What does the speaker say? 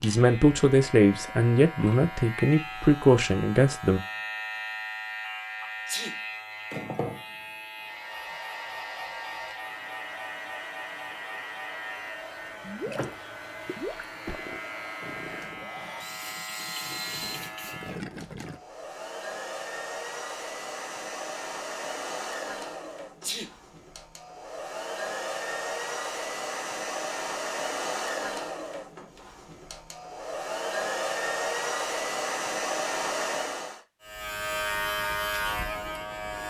These men torture their slaves and yet do not take any precaution against them.